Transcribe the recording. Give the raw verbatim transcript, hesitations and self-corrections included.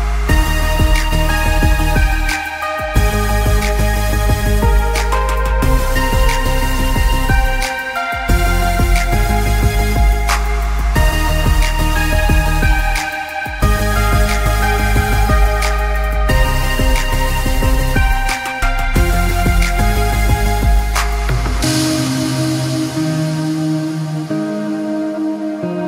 (no speech)